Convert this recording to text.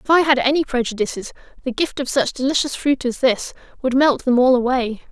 If I had any prejudices, the gift of such delicious fruit as this would melt them all away.